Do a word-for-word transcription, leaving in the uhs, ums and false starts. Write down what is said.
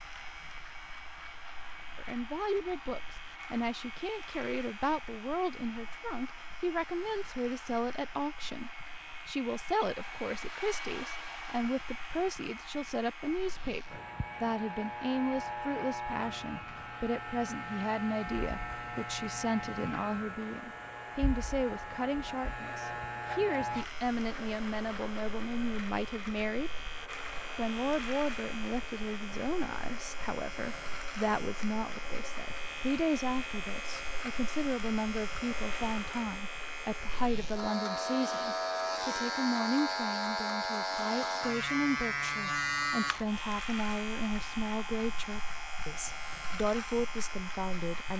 and valuable books, and as she can't carry it about the world in her trunk, he recommends her to sell it at auction. She will sell it, of course, at Christie's, and with the proceeds she'll set up a newspaper. That had been aimless, fruitless passion, but at present he had an idea, which she scented in all her being, came to say with cutting sharpness, "Here is the eminently amenable nobleman you might have married." When Lord Warburton lifted his own eyes, however, that was not what they said. Three days after this, a considerable number of people found time, at the height of the London season, to take a morning train down to a quiet station in Berkshire and spend half an hour in a small grey church. Dorriforth was confounded and